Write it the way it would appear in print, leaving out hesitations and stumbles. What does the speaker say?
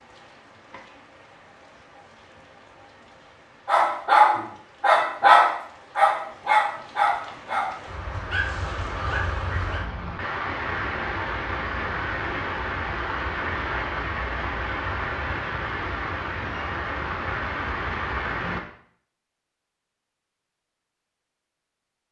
(no speech)